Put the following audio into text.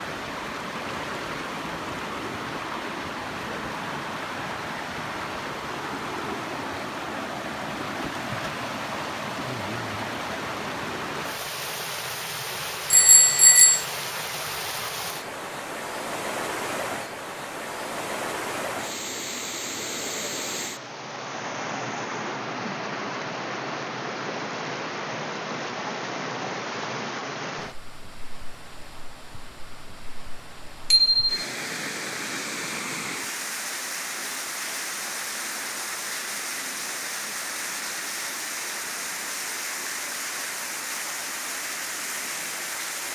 (no speech)